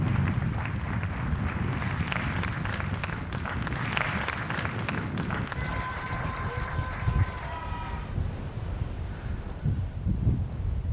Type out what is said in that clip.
(no speech)